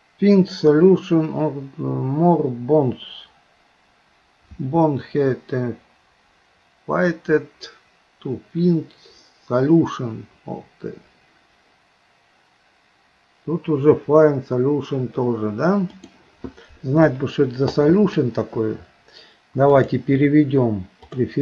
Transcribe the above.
Find solution of more bonds. Bond had invited to find solution of the. Тут уже find solution тоже, да? Знать бы, что это за solution такой. Давайте переведем.